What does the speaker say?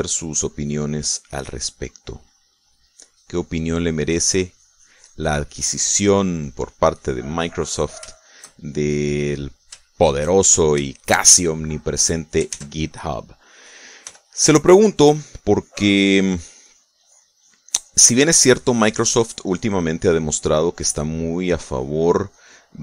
sus opiniones al respecto. ¿Qué opinión le merece la adquisición por parte de Microsoft del poderoso y casi omnipresente GitHub? Se lo pregunto porque, si bien es cierto, Microsoft últimamente ha demostrado que está muy a favor